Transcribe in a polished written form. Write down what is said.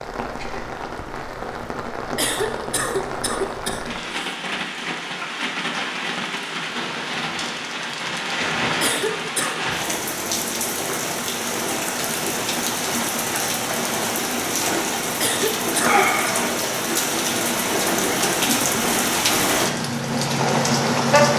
(no speech)